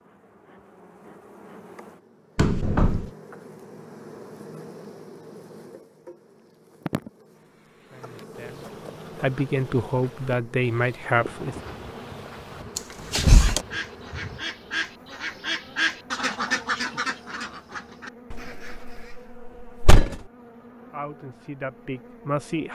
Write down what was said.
I began to hope that they might have it. Out and see that big mossy